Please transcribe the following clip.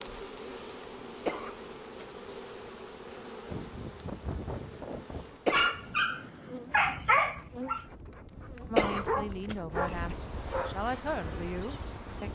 Molly leaned over and asked, "Shall I turn for you?"